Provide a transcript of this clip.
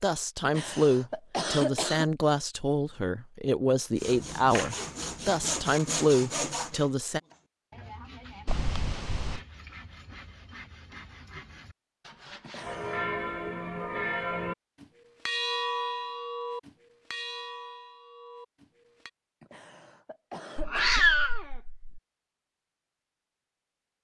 Thus time flew, till the sandglass told her it was the 8th hour. Thus time flew, till the